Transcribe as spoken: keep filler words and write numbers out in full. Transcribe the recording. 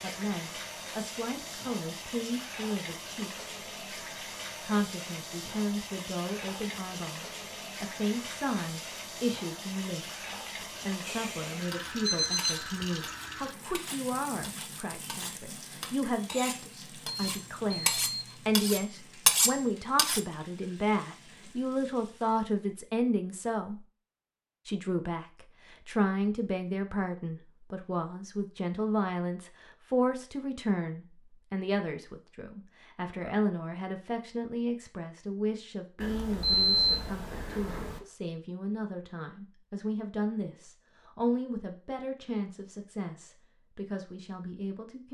At night, a slight color pings through his cheeks. Consciousness returns to dull open eyeball. A faint sigh issues from the lips, and the sufferer made a feeble effort to move. "How quick you are!" cried Catherine. "You have guessed it, I declare. And yet, when we talked about it in Bath, you little thought of its ending so." She drew back, trying to beg their pardon, but was, with gentle violence, forced to return, and the others withdrew, after Eleanor had affectionately expressed a wish of being of use or comfort to her. "To save you another time, as we have done this, only with a better chance of success, because we shall be able to